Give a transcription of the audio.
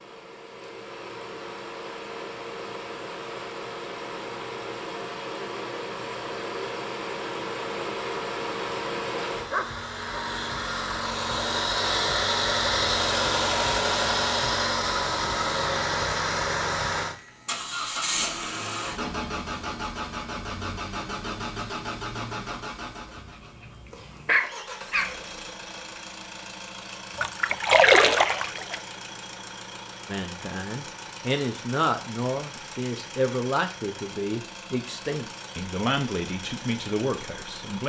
Mankind, and is not, nor is ever likely to be, extinct. The landlady took me to the workhouse and